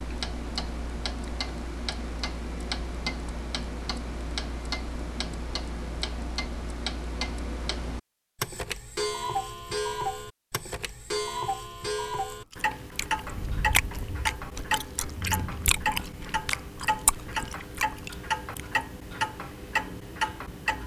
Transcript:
(no speech)